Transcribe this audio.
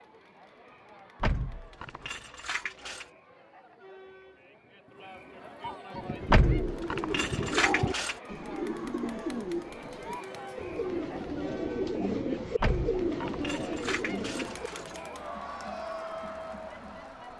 (no speech)